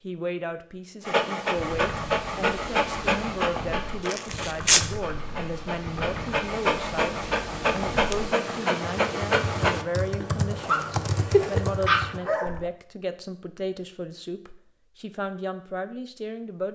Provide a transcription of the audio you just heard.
He weighed out pieces of equal weight, and attached a number of them to the upper side of the board, and as many more to the lower side, and exposed it to the night air under varying conditions. When Mother De Smet went back to get some potatoes for the soup, she found Jan proudly steering the boat